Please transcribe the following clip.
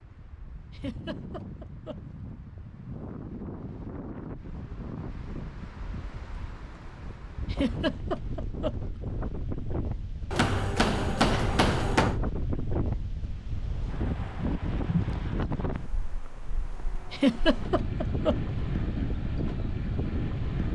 (no speech)